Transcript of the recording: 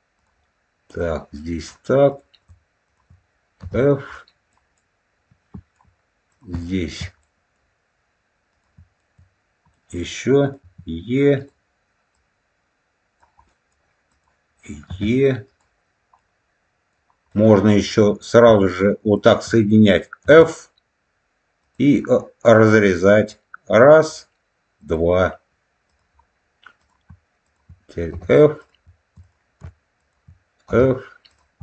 Так, здесь так. F. Здесь еще E. E. Можно еще сразу же вот так соединять F и разрезать. Раз, два. Теперь F. F.